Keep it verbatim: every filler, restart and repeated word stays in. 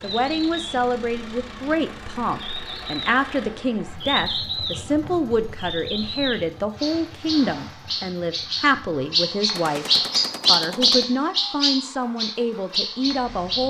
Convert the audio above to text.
The wedding was celebrated with great pomp, and after the king's death, the simple woodcutter inherited the whole kingdom and lived happily with his wife. Potter, who could not find someone able to eat up a whole